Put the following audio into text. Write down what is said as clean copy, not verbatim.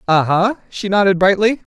Uh-huh, she nodded brightly.